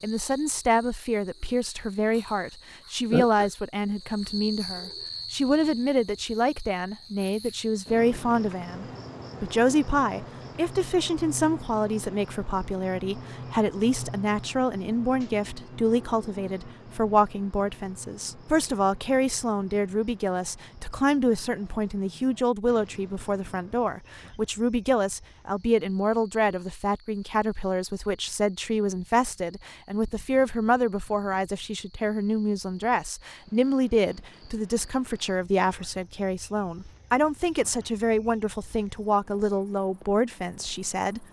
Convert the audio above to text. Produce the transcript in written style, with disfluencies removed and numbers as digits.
In the sudden stab of fear that pierced her very heart, she realized what Anne had come to mean to her. She would have admitted that she liked Anne, nay, that she was very fond of Anne. But Josie Pye, if deficient in some qualities that make for popularity, had at least a natural and inborn gift, duly cultivated, for walking board fences. First of all, Carrie Sloane dared Ruby Gillis to climb to a certain point in the huge old willow tree before the front door, which Ruby Gillis, albeit in mortal dread of the fat green caterpillars with which said tree was infested, and with the fear of her mother before her eyes if she should tear her new muslin dress, nimbly did, to the discomfiture of the aforesaid Carrie Sloane. "I don't think it's such a very wonderful thing to walk a little low board fence," she said.